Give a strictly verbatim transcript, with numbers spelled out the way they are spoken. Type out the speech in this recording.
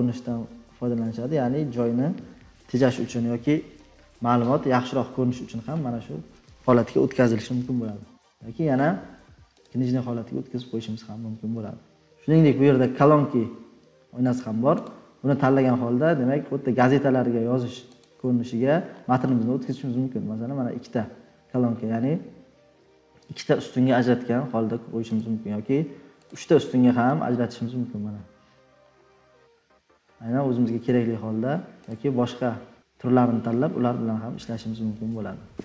ko'rinishdan foydalanishadi, ya'ni joyni tejash uchun yoki ma'lumot yaxshiroq ko'rinish uchun ham mana shu holatga o'tkazilishi mumkin bo'ladi. Yoki yana knijniy holatiga o'tkazib qo'yishimiz ham mumkin bo'ladi. Shuningdek, bu yerda kolonki oynasi ham bor. Buni tanlagan holda, demak, bu yerda gazetalarga yozish ko'rinishiga matnimizni o'tkazishimiz mumkin. Masalan, mana ikkita kolonka, ya'ni ikkita ustunga ajratgan holda qo'yishimiz mumkin yoki uchta ustunga ham ajratishimiz mumkin mana. Aynan o'zimizga kerakli holda yoki boshqa turlarini tanlab, ular bilan ham ishlashimiz mumkin bo'ladi.